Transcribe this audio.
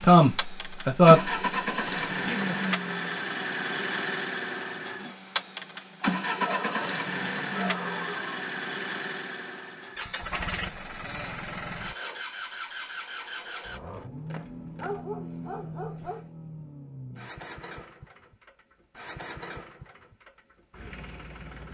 Tom, I thought...